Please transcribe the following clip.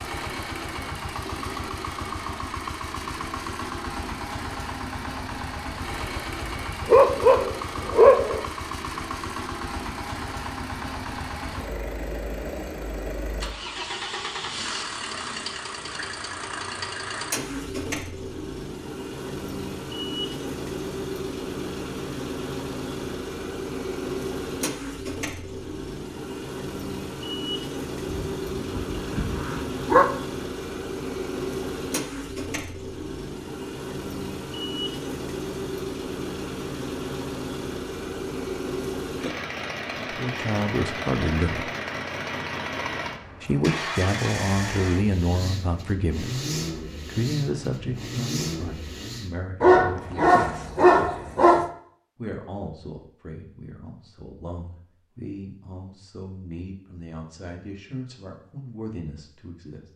Child was hardly living. She would gabble on to Leonora about forgiveness, treating the subject like American. We are all so afraid. We are all so alone. We also need from the outside the assurance of our own worthiness to exist.